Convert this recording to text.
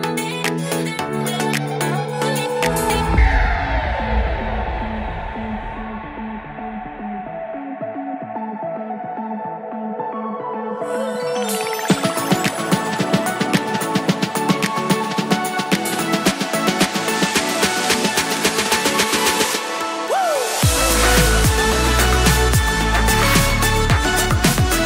(no speech)